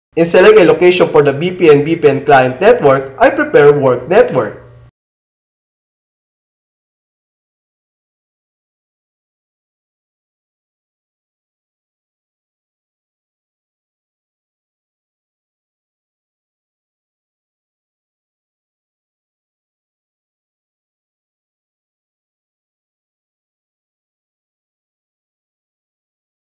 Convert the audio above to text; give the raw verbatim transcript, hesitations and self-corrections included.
In selecting a location for the V P N V P N client network, I prepare work network.